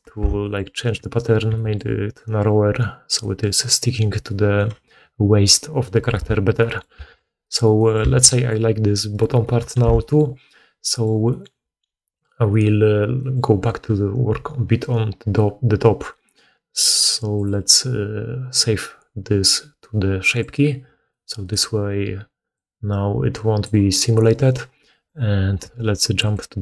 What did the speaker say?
to like change the pattern, made it narrower, so it is sticking to the waist of the character better. So let's say I like this bottom part now too, so I will go back to the work a bit on the top. So let's save this to the shape key, so this way now it won't be simulated, and let's jump to